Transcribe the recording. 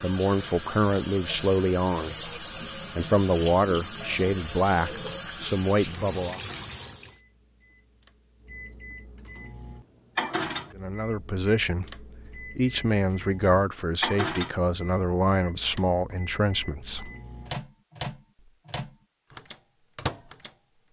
The mournful current moved slowly on, and from the water, shaded black, some white bubble in another position. Each man's regard for his safety caused another line of small entrenchments.